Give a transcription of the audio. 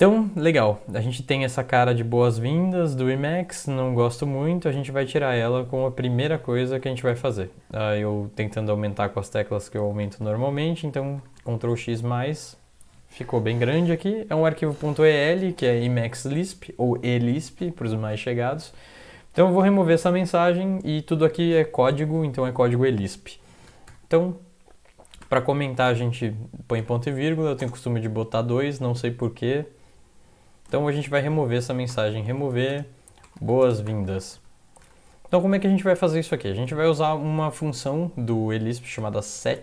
Então, legal, a gente tem essa cara de boas-vindas do Emacs, não gosto muito, a gente vai tirar ela com a primeira coisa que a gente vai fazer. Eu tentando aumentar com as teclas que eu aumento normalmente, então Ctrl X+, ficou bem grande aqui. É um arquivo .el, que é Emacs Lisp, ou eLisp, para os mais chegados. Então eu vou remover essa mensagem e tudo aqui é código, então é código eLisp. Então, para comentar a gente põe ponto e vírgula, eu tenho o costume de botar 2, não sei porquê. Então a gente vai remover essa mensagem, remover boas-vindas. Então como é que a gente vai fazer isso aqui? A gente vai usar uma função do eLisp chamada set,